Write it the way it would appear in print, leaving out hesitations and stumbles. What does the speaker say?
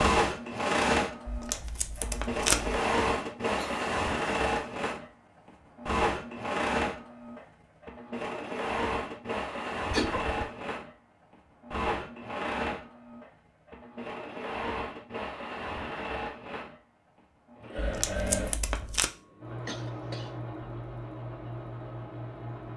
(no speech)